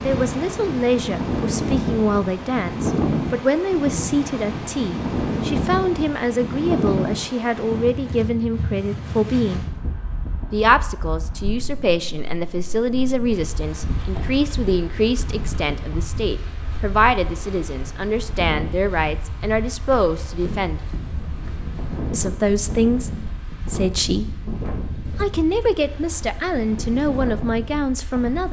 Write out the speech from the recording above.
There was little leisure for speaking while they danced, but when they were seated at tea, she found him as agreeable as she had already given him credit for being. The obstacles to usurpation and the facilities of resistance increased with the increased extent of the state, provided the citizens understand their rights and are disposed to defend them. "Of those things," said she, "I can never get Mr. Allen to know one of my gowns from another.